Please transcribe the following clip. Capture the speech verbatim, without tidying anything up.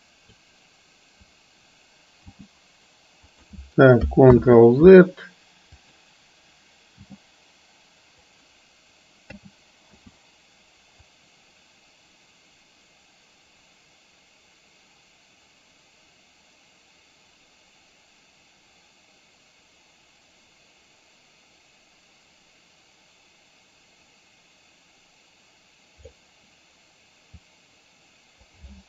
Так, контрол-зет.